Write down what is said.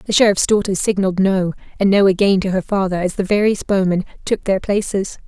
The sheriff's daughter signaled no, and no again to her father as the various bowmen took their places.